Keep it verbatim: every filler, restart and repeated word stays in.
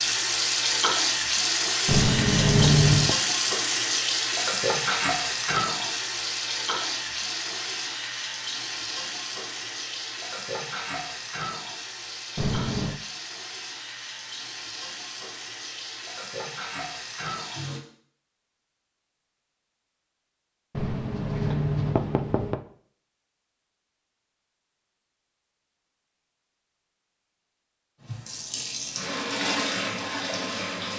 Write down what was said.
(no speech)